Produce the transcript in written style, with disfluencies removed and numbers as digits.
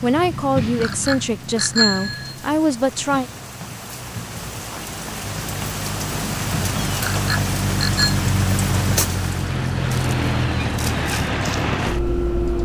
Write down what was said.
When I called you eccentric just now, I was but trying.